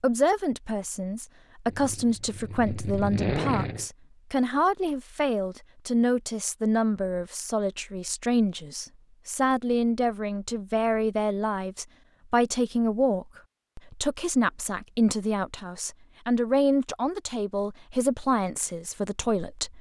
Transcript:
Observant persons, accustomed to frequent the London parks, can hardly have failed to notice the number of solitary strangers, sadly endeavouring to vary their lives by taking a walk, took his knapsack into the outhouse, and arranged on the table his appliances for the toilet,